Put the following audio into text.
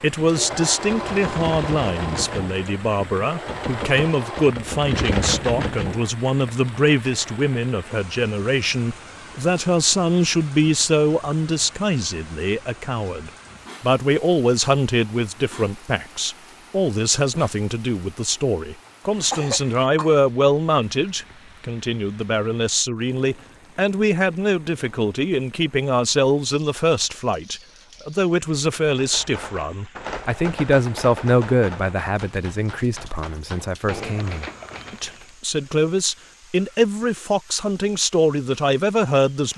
It was distinctly hard lines for Lady Barbara, who came of good fighting stock and was one of the bravest women of her generation, that her son should be so undisguisedly a coward. But we always hunted with different packs. All this has nothing to do with the story. Constance and I were well mounted, continued the Baroness serenely, and we had no difficulty in keeping ourselves in the first flight, though it was a fairly stiff run. I think he does himself no good by the habit that has increased upon him since I first came here, said Clovis. In every fox-hunting story that I've ever heard, there's